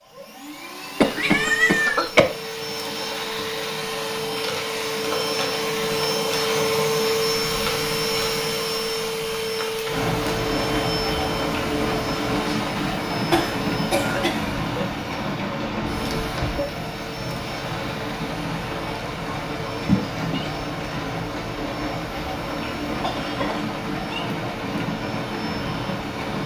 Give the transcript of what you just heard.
(no speech)